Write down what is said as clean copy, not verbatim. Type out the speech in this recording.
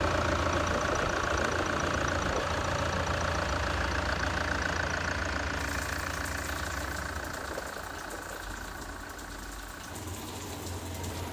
(no speech)